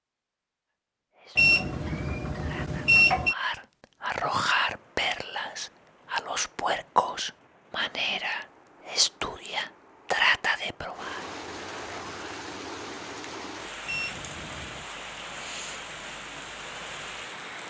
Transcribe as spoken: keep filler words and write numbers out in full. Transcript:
Arrojar, arrojar perlas a los puercos. Manera, estudia, trata de probar.